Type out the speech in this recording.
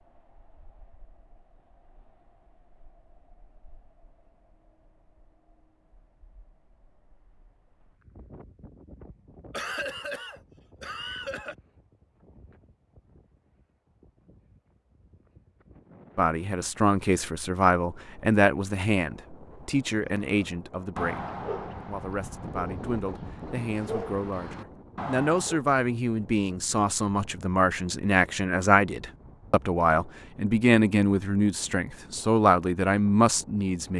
Body had a strong case for survival, and that was the hand, teacher and agent of the brain. While the rest of the body dwindled, the hands would grow larger. Now, no surviving human being saw so much of the Martians in action as I did. Slept a while, and began again with renewed strength, so loudly that I must needs make